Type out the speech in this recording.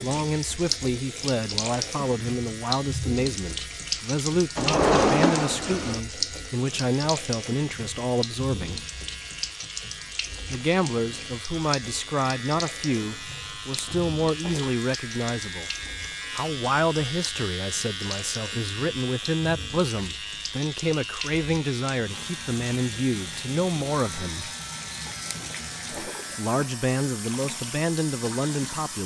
Long and swiftly he fled, while I followed him in the wildest amazement, resolute not to abandon a scrutiny in which I now felt an interest all-absorbing. The gamblers, of whom I descried not a few, were still more easily recognizable. How wild a history, I said to myself, is written within that bosom. Then came a craving desire to keep the man in view, to know more of him. Large bands of the most abandoned of the London populace